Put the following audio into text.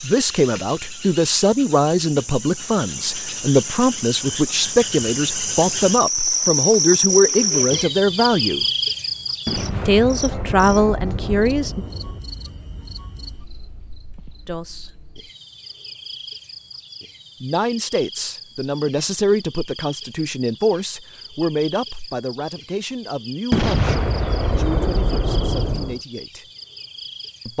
This came about through the sudden rise in the public funds and the promptness with which speculators bought them up from holders who were ignorant of their value. Tales of travel and curious dos. 9 states, the number necessary to put the Constitution in force, were made up by the ratification of New Hampshire, June 21st, 1788.